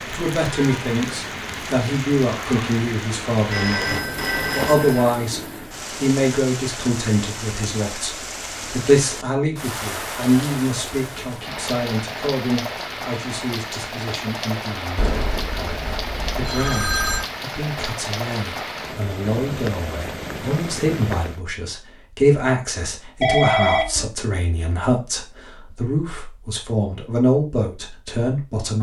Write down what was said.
Rebecca, methinks, that he grew up thinking of his father and mother, or otherwise he may grow discontented with his lot. But this I leave with you, and you must speak or keep silent according as you see his disposition indeed. The ground had been cut away, and a low doorway, almost hidden by the bushes, gave access into a half-subterranean hut. The roof was formed of an old boat turned bottom